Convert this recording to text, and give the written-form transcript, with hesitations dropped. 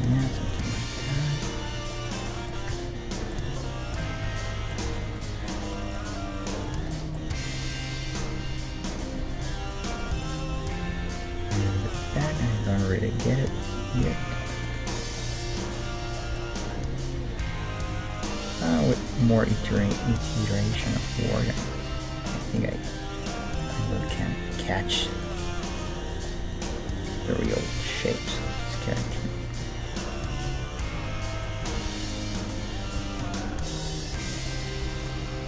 Yeah, something like that. And that I don't really get it yet. With more iteration of word, I think I will can catch the real shapes of this character.